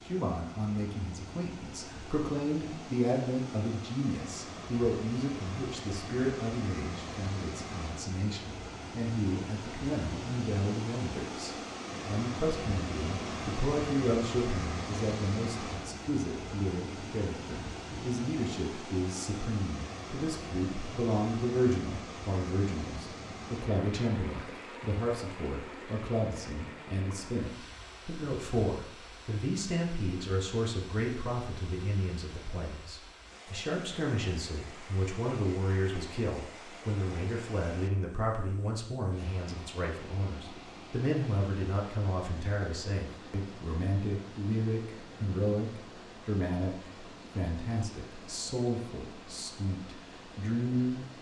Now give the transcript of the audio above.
Schumann, on making his acquaintance, proclaimed the advent of a genius who wrote music in which the spirit of the age found its fascination, and who, at the piano, unveiled wonders. Unquestionably, the poetry of Chopin is of the most exquisite lyric character. His leadership is supreme. To this group belong the virginal, or virginals, the clavicembalo, the harpsichord, or clavecin, and the spinet. Footnote 4. These stampedes are a source of great profit to the Indians of the plains. A sharp skirmish ensued, in which one of the warriors was killed, when the remainder fled, leaving the property once more in the hands of its rightful owners. The men, however, did not come off entirely safe. Romantic, lyric, heroic, dramatic, fantastic, soulful, sweet, dreamy,